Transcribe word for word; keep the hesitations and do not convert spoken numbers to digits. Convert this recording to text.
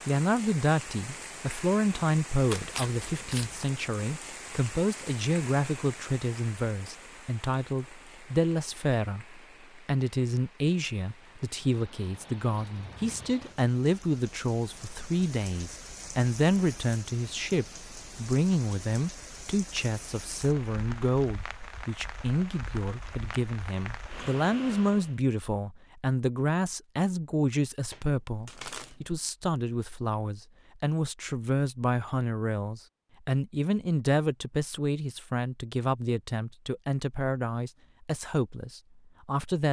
Leonardo Dati, a Florentine poet of the fifteenth century, composed a geographical treatise in verse entitled Della Sfera, and it is in Asia that he locates the garden. He stood and lived with the trolls for three days, and then returned to his ship, bringing with him two chests of silver and gold, which Ingiborg had given him. The land was most beautiful, and the grass as gorgeous as purple. It was studded with flowers, and was traversed by honey rills, and even endeavored to persuade his friend to give up the attempt to enter paradise as hopeless. After that